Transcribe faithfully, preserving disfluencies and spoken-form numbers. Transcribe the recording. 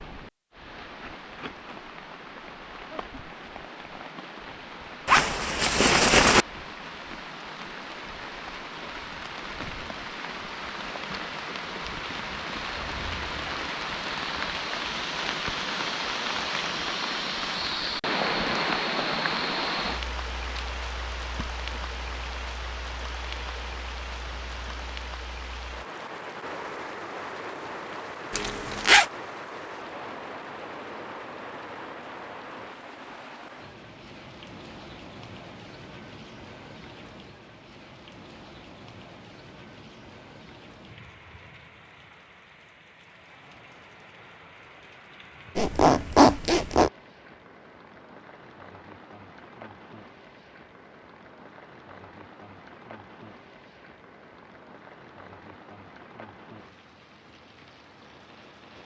(no speech)